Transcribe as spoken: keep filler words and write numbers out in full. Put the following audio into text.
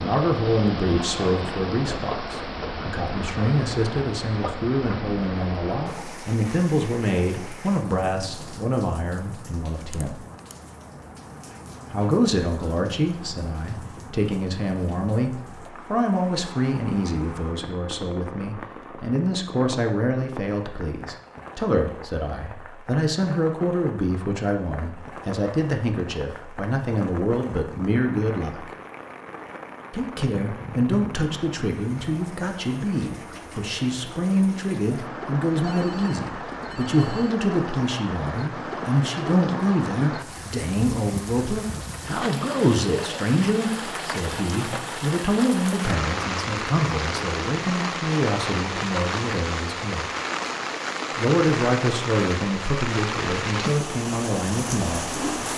Auger hole in the breech served for a grease box. A cotton string assisted a single screw in holding on the lock, and the thimbles were made, one of brass, one of iron, and one of tin. "How goes it, Uncle Archie?" said I, taking his hand warmly, for I am always free and easy with those who are so with me, and in this course I rarely fail to please. "Tell her," said I, "that I sent her a quarter of beef which I won, as I did the handkerchief, by nothing in the world but mere good luck. Take care, and don't touch the trigger until you've got your beef, for she's spring-triggered and goes mighty easy. But you hold her to the place you want her, and if she don't go there, dang old roper, how goes it, stranger?" said he, with a tone of independence and self-confidence that awakened curiosity to know who it was coming. Lowered his rifle slowly from the perpendicular until it came on a line with the mark,